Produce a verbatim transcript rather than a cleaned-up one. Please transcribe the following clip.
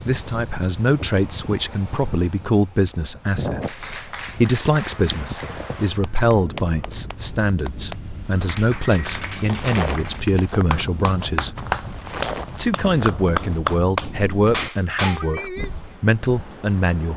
This type has no traits which can properly be called business assets. He dislikes business, is repelled by its standards, and has no place in any of its purely commercial branches. Two kinds of work in the world: head work and hand work, mental and manual.